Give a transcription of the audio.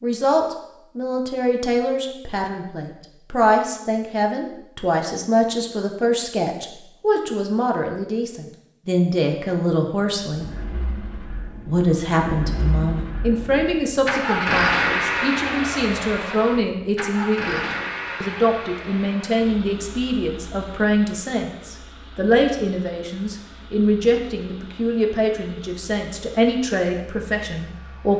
Result, military tailor's pattern plate. Price, thank heaven, twice as much as for the first sketch, which was moderately decent. Then Dick, a little hoarsely, what has happened to the mama? In framing the subsequent characters, each of them seems to have thrown in its ingredient, was adopted in maintaining the expedience of praying to saints. The late innovations in rejecting the peculiar patronage of saints to any trade, profession, or